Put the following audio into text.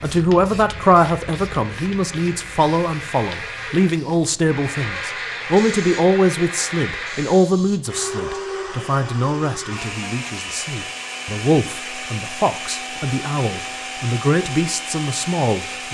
And to whoever that cry hath ever come, he must needs follow and follow, leaving all stable things, only to be always with Slid, in all the moods of Slid, to find no rest until he reaches the sea. The wolf, and the fox, and the owl, and the great beasts and the small,